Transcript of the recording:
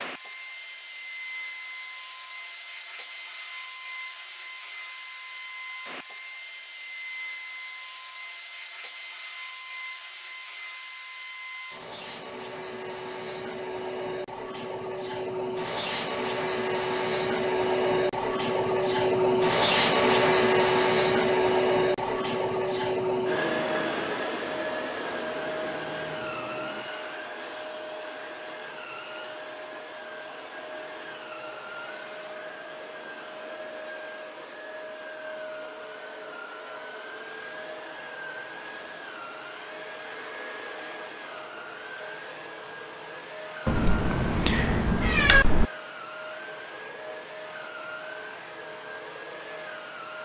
(no speech)